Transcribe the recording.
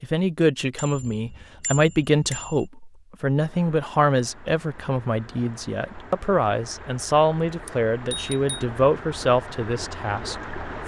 If any good should come of me, I might begin to hope, for nothing but harm has ever come of my deeds yet. Up her eyes, and solemnly declared that she would devote herself to this task.